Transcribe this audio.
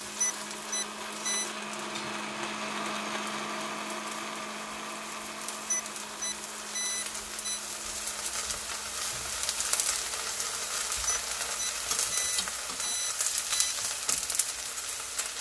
(no speech)